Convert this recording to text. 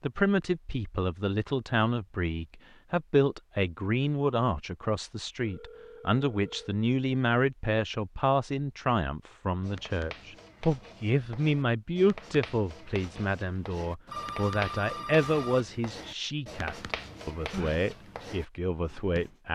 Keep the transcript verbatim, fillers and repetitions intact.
The primitive people of the little town of Brieg have built a greenwood arch across the street, under which the newly married pair shall pass in triumph from the church. Forgive me, my beautiful, pleads Madame Dor, for that I ever was his she-cat. Gilverthwaite, if Gilverthwaite